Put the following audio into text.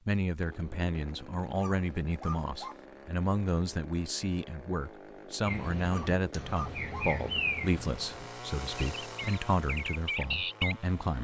Many of their companions are already beneath the moss, and among those that we see at work, some are now dead at the top, bald, leafless, so to speak, and tottering to their fall and climb.